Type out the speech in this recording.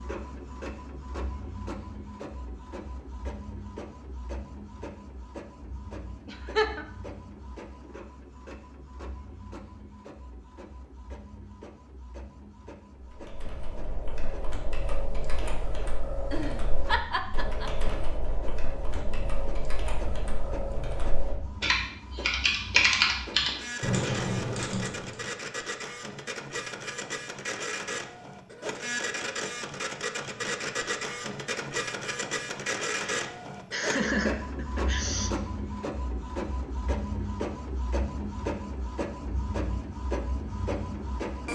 (no speech)